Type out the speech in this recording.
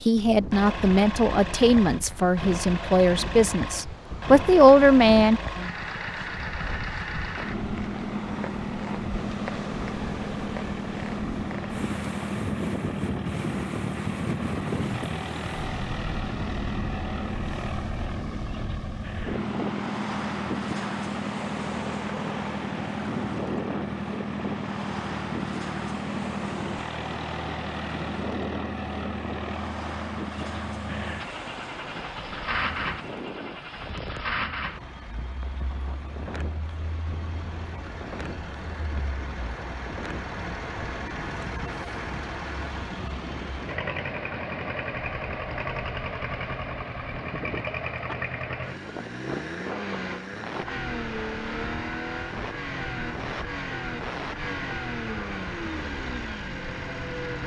he had not the mental attainments for his employer's business. But the older man